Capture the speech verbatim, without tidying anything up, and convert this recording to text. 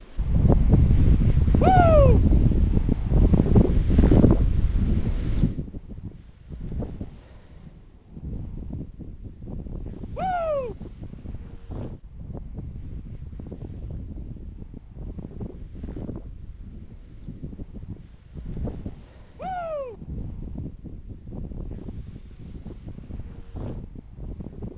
(no speech)